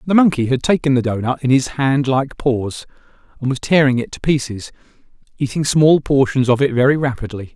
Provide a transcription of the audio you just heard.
The monkey had taken the donut in his hand-like paws and was tearing it to pieces, eating small portions of it very rapidly.